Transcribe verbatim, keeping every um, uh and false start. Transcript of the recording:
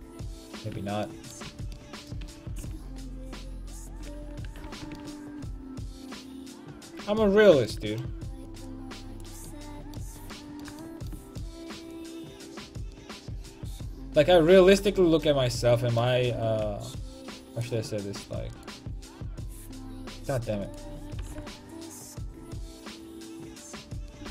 Maybe not. I'm a realist, dude. Like, I realistically look at myself and my, uh, how should I say this, like, god damn it.